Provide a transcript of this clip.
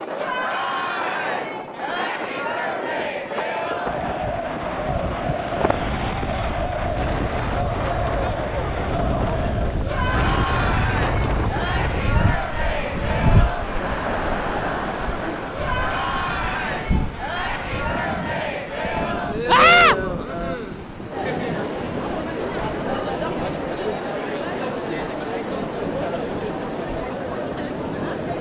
(no speech)